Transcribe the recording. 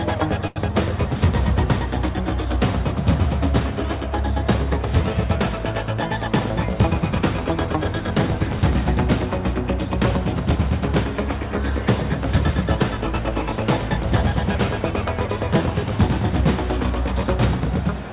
(no speech)